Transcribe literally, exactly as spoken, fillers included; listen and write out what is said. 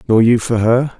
nor you for her?